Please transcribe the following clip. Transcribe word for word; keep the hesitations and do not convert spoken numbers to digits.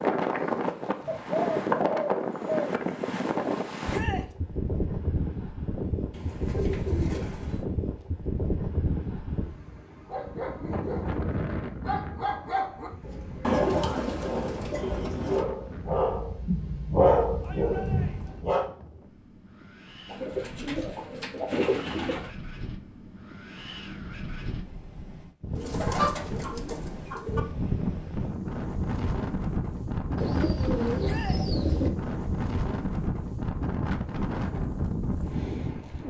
(no speech)